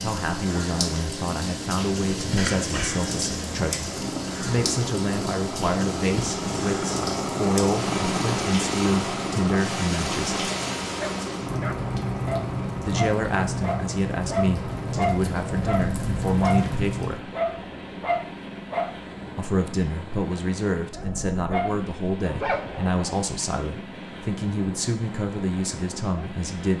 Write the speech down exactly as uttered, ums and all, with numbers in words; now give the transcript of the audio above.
How happy was I when I thought I had found a way to possess myself with such treasure. To make such a lamp I required a vase, wicks, oil, flint and steel, tinder, and matches. The jailer asked him, as he had asked me, what he would have for dinner, and for money to pay for it. Offer of dinner, but was reserved, and said not a word the whole day, and I was also silent, thinking he would soon recover the use of his tongue, as he did